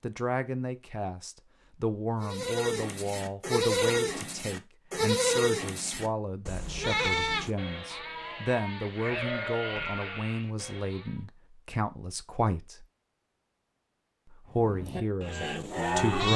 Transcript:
the dragon they cast, the worm o'er the wall for the wave to take, and surges swallowed that shepherd of gems. Then the woven gold on a wain was laden, countless quite. Hoary hero, to